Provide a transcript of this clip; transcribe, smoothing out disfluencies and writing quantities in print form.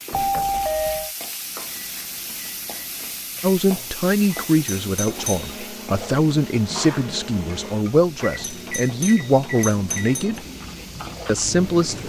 1,000 tiny creatures without charm, 1,000 insipid schemers are well dressed, and you'd walk around naked? The simplest